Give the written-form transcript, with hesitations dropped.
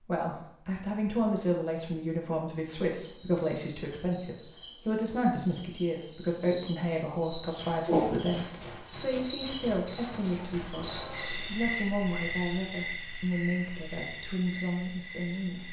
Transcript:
Well, after having torn the silver lace from the uniforms of his Swiss, because lace is too expensive, he will dismount his musketeers, because oats and hay of a horse cost 5 cents a day. So you see still, everything is twofold. Not in one way by another, and remain together as twins wrong in the same meanness.